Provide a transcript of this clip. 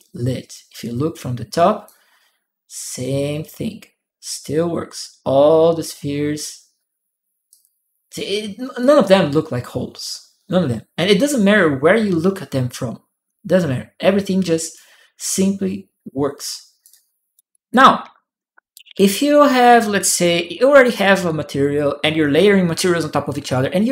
lit. If you look from the top, same thing, still works. All the spheres, none of them look like holes, none of them. And it doesn't matter where you look at them from, it doesn't matter. Everything just simply works. Now, if you have, let's say, you already have a material and you're layering materials on top of each other and you